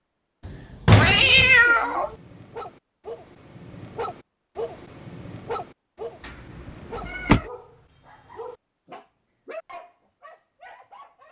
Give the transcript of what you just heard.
(no speech)